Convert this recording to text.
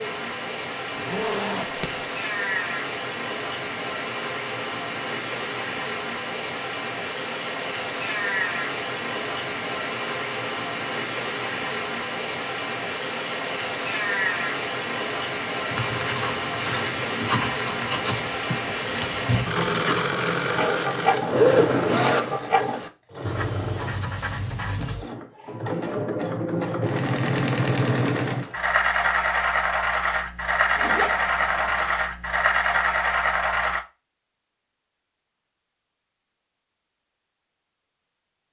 (no speech)